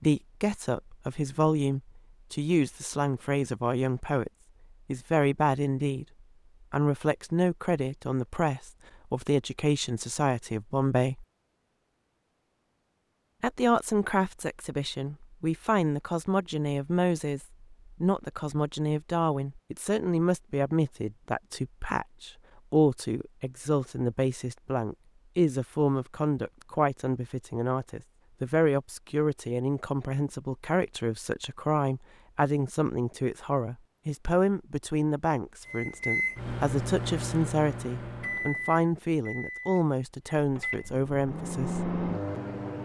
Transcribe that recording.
The get-up of his volume, to use the slang phrase of our young poets, is very bad indeed, and reflects no credit on the press of the Education Society of Bombay. At the Arts and Crafts exhibition, we find the cosmogony of Moses, not the cosmogony of Darwin. It certainly must be admitted that to patch, or to exult in the basest blank, is a form of conduct quite unbefitting an artist, the very obscurity and incomprehensible character of such a crime adding something to its horror. His poem Between the Banks, for instance, has a touch of sincerity and fine feeling that almost atones for its overemphasis.